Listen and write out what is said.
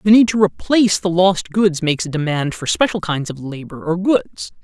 The need to replace the lost goods makes a demand for special kinds of labor or goods.